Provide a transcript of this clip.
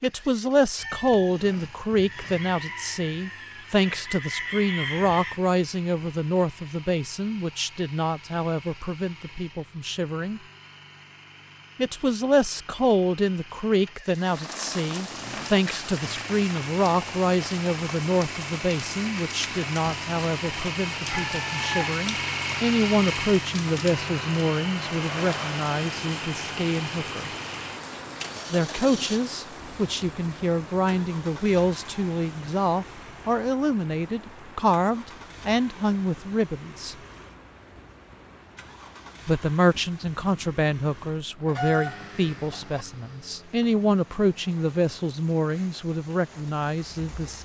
It was less cold in the creek than out at sea, thanks to the screen of rock rising over the north of the basin, which did not, however, prevent the people from shivering. It was less cold in the creek than out at sea, thanks to the screen of rock rising over the north of the basin, which did not, however, prevent the people from shivering. Anyone approaching the vessel's moorings would have recognized the Biscayan hooker. Their coaches, which you can hear grinding the wheels 2 leagues off, are illuminated, carved, and hung with ribbons. But the merchant and contraband hookers were very feeble specimens. Anyone approaching the vessel's moorings would have recognized the